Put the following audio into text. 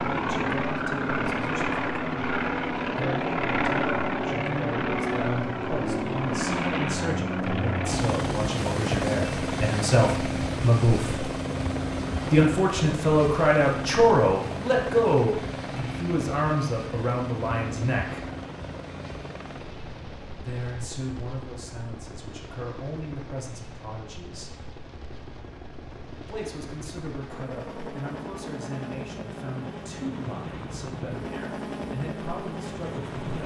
The unfortunate fellow cried out, "Choro, let go!" and threw his arms up around the lion's neck. There ensued one of those silences which occur only in the presence of prodigies. Blake's was considerably cut up, and on closer examination found 2 lines of bone hair, and had probably struggled from